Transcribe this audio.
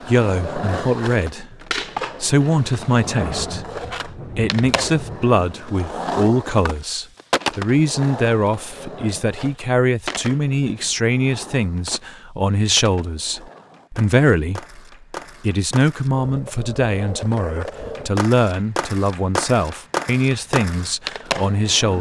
yellow and hot red, so wanteth my taste. It mixeth blood with all colours. The reason thereof is that he carrieth too many extraneous things on his shoulders. And verily, it is no commandment for today and tomorrow to learn to love oneself, extraneous things on his shoulders.